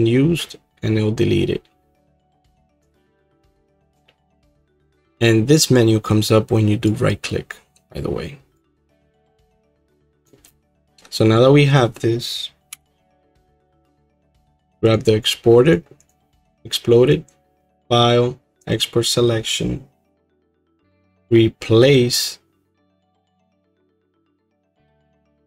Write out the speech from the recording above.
used, and it'll delete it. And this menu comes up when you do right click, by the way. So now that we have this, grab the exploded file, export selection, replace